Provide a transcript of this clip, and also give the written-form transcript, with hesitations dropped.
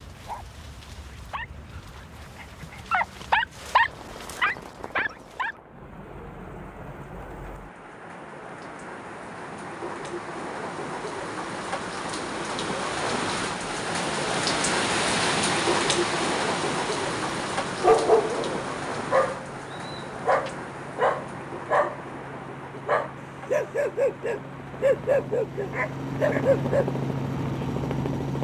(no speech)